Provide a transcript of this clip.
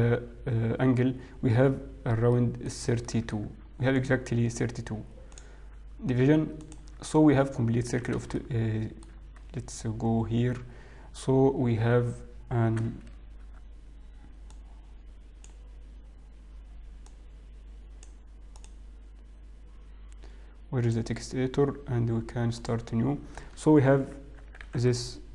angle, we have around 32. We have exactly 32 division. So we have complete circle of let's go here. So we have an where is the text editor, and we can start new. So we have this